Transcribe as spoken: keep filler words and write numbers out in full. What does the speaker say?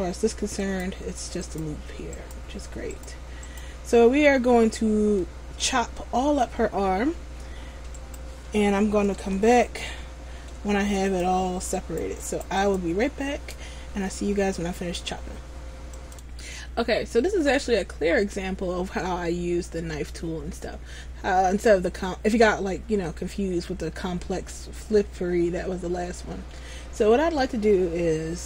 As far as this is concerned, it's just a loop here, which is great. So we are going to chop all up her arm, and I'm going to come back when I have it all separated. So I will be right back, and I'll see you guys when I finish chopping. Okay, so this is actually a clear example of how I use the knife tool and stuff. Uh, instead of the, com if you got like, you know, confused with the complex flippery, that was the last one. So what I'd like to do is